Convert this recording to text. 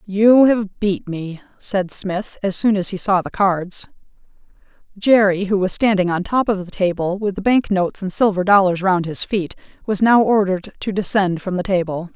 "You have beat me," said Smith as soon as he saw the cards. Jerry, who was standing on top of the table with the banknotes and silver dollars round his feet, was now ordered to descend from the table.